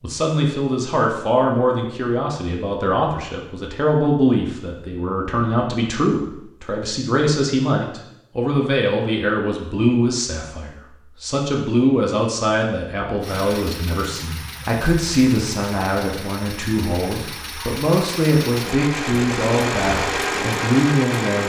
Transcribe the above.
What suddenly filled his heart far more than curiosity about their authorship was a terrible belief that they were turning out to be true. Try to see grace as he might. Over the vale, the air was blue as sapphire. Such a blue as outside that Apple Valley was never seen. I could see the sun out of 1 or 2 holes, but mostly it was big trees all about, and gloomy in their